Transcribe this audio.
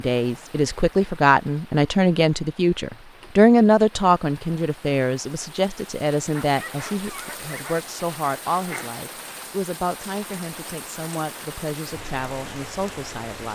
days, it is quickly forgotten, and I turn again to the future. During another talk on kindred affairs, it was suggested to Edison that, as he had worked so hard all his life, it was about time for him to take somewhat the pleasures of travel and the social side of life.